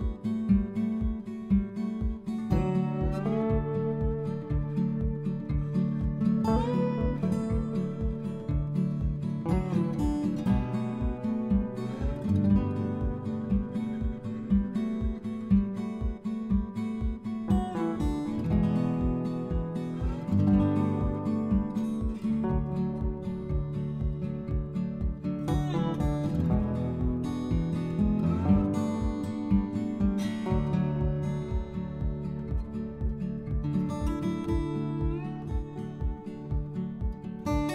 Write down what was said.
(no speech)